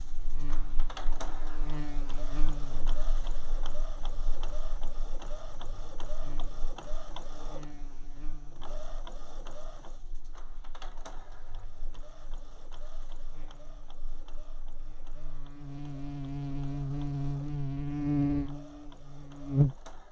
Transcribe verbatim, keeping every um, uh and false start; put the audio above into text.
(no speech)